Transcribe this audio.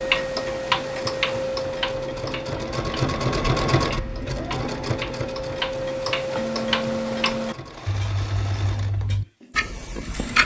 (no speech)